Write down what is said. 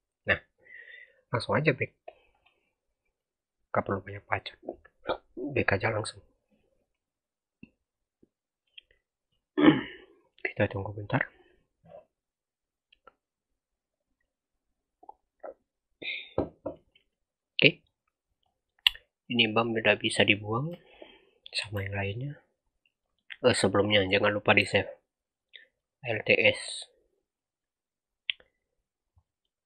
Nah, langsung aja back, gak perlu banyak bacot, back aja langsung. Kita tunggu bentar. Oke, ini BAM udah bisa dibuang sama yang lainnya. Sebelumnya jangan lupa di save LTS.